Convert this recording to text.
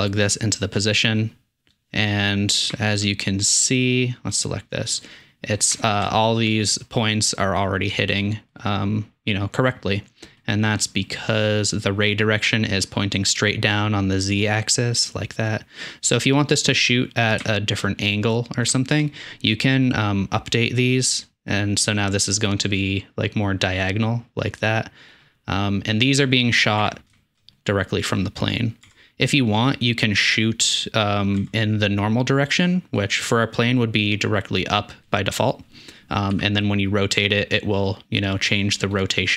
plug this into the position. And as you can see, let's select this. It's all these points are already hitting, correctly. And that's because the ray direction is pointing straight down on the Z-axis like that. So if you want this to shoot at a different angle or something, you can update these. And so now this is going to be like more diagonal like that. And these are being shot directly from the plane. If you want, you can shoot in the normal direction, which for a plane would be directly up by default. And then when you rotate it, it will, change the rotation